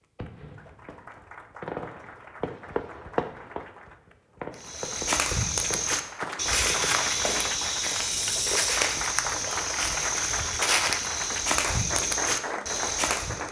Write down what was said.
(no speech)